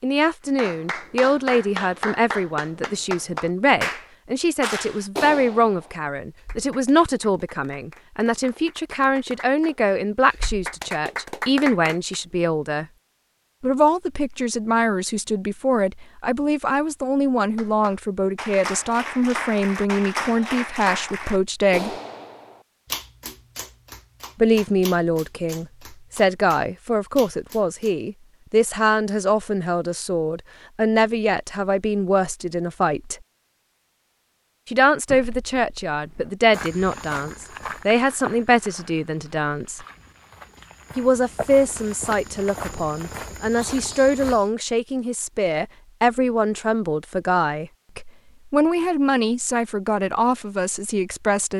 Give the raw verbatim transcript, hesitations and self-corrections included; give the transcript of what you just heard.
In the afternoon, the old lady heard from everyone that the shoes had been red, and she said that it was very wrong of Karen, that it was not at all becoming, and that in future Karen should only go in black shoes to church, even when she should be older. But of all the picture's admirers who stood before it, I believe I was the only one who longed for Boadicea to stalk from her frame, bringing me corned beef hash with poached egg. "Believe me, my lord king," said Guy, for of course it was he, "this hand has often held a sword, and never yet have I been worsted in a fight." She danced over the churchyard, but the dead did not dance. They had something better to do than to dance. He was a fearsome sight to look upon, and as he strode along shaking his spear, everyone trembled for Guy. When we had money, Cypher got it off of us, as he expressed it.